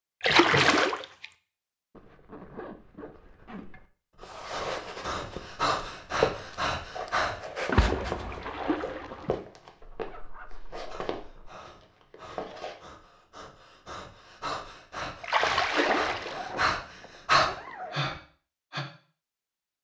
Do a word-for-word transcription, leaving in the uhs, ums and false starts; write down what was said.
(no speech)